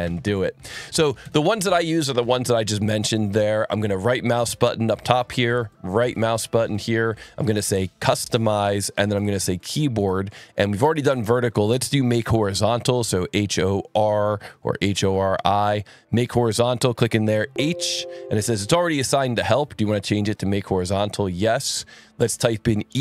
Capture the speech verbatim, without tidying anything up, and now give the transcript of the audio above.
and do it. So the ones that I use are the ones that I just mentioned there. I'm going to right mouse button up top here, right mouse button here. I'm going to say customize, and then I'm going to say keyboard. And we've already done vertical. Let's do make horizontal. So H O R or H O R I, make horizontal, click in there, H, and it says it's already assigned to help. Do you want to change it to make horizontal? Yes. Let's type in E.